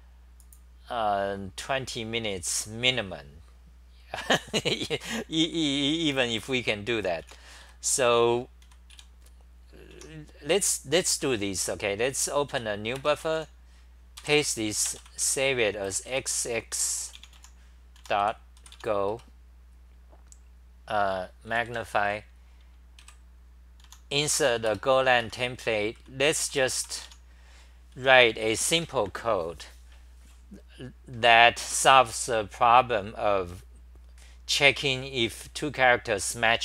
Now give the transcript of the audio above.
20 minutes minimum. Even if we can do that. So let's do this. Okay, let's open a new buffer, paste this, save it as xx.go, magnify, insert the Golang template. Let's just write a simple code that solves the problem of checking if two characters match